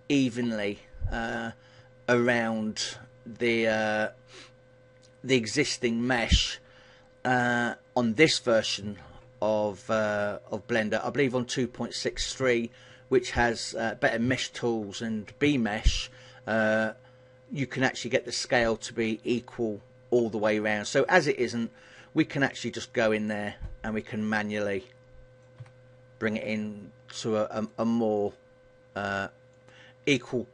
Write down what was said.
evenly around the existing mesh on this version of Blender. I believe on 2.63, which has better mesh tools and B-mesh, you can actually get the scale to be equal all the way around. So as it isn't, we can actually just go in there and we can manually bring it in to a more equal